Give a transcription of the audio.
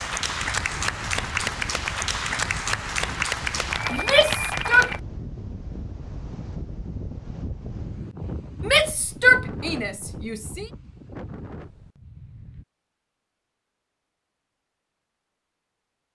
Mr. Penis, you see?